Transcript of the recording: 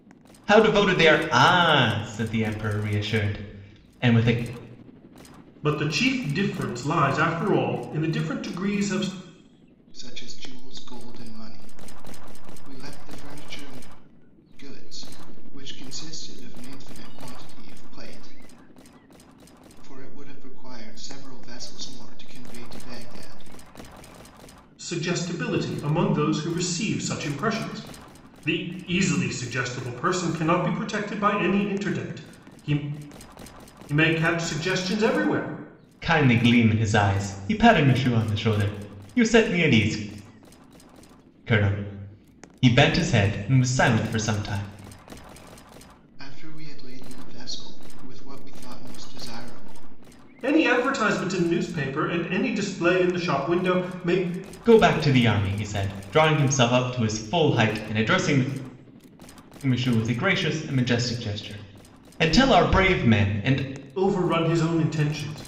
How devoted they are! Ah, said the Emperor, reassured. And with a... But the chief difference lies, after all, in the different degrees of... Such as jewels, gold, and money. We left the furniture and goods, which consisted of an infinite quantity of plate. For it would have required several vessels more to convey to Baghdad. Suggestibility among those who receive such impressions. The easily suggestible person cannot be protected by any interdict. He may catch suggestions everywhere. Kindly gleam in his eyes, he patted Mushu on the shoulder. You set me at ease, Colonel. He bent his head and was silent for some time. After we had laden the vessel with what we thought most desirable. Any advertisement in the newspaper and any display in the shop window may... Go back to the army, he said, drawing himself up to his full height and addressing Mushu with a gracious and majestic gesture. And tell our brave men and... Overrun his own intentions.